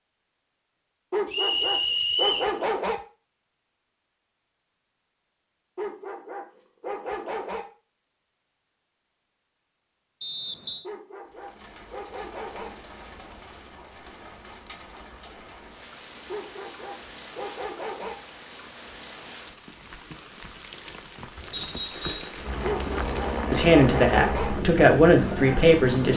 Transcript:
His hand into the hat, took out one of the 3 papers, and